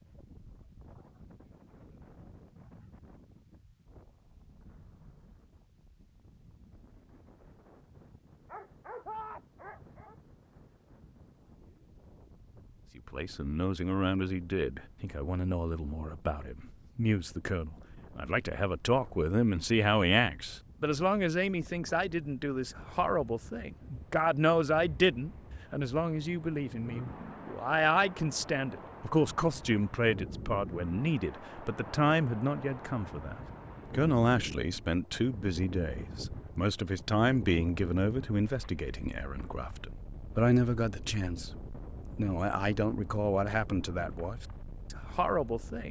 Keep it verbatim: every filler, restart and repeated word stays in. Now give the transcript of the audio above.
Place and nosing around as he did. I think I want to know a little more about him, mused the colonel. I'd like to have a talk with him and see how he acts. But as long as Amy thinks I didn't do this horrible thing, God knows I didn't, and as long as you believe in me, I, I can stand it. Of course, costume played its part when needed, but the time had not yet come for that. Colonel Ashley spent two busy days, most of his time being given over to investigating Aaron Grafton. But I never got the chance. No, I, I don't recall what happened to that wife. It's a horrible thing.